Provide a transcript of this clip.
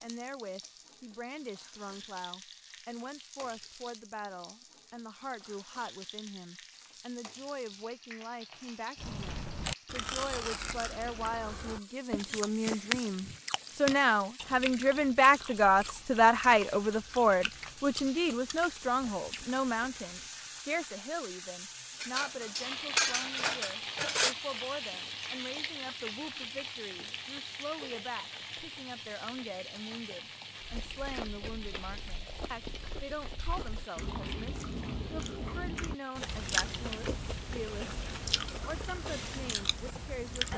And therewith he brandished Thrungplow, and went forth toward the battle, and the heart grew hot within him, and the joy of waking life came back to him, the joy which but erewhile he had given to a mere dream. So now, having driven back the Goths to that height over the ford, which indeed was no stronghold, no mountain, scarce a hill even, not but a gentle swelling of the earth, they forbore them, and raising up the whoop of victory, drew slowly aback, picking up their own dead and wounded, and slaying the wounded marksmen. In fact, they don't call themselves pessimists, they'll prefer to be known as rationalists, realists, or some such name which carries with